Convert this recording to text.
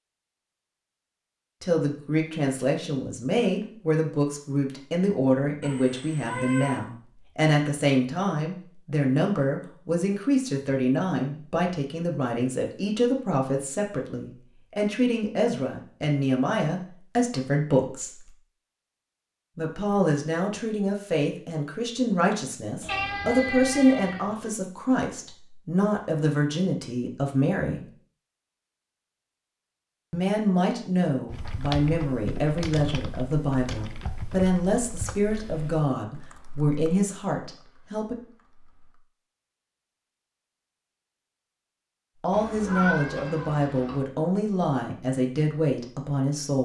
till the Greek translation was made, were the books grouped in the order in which we have them now. And at the same time, their number was increased to 39 by taking the writings of each of the prophets separately and treating Ezra and Nehemiah as different books. But Paul is now treating of faith and Christian righteousness of the person and office of Christ, not of the virginity of Mary. Man might know by memory every letter of the Bible, but unless the Spirit of God were in his heart, all his knowledge of the Bible would only lie as a dead weight upon his soul.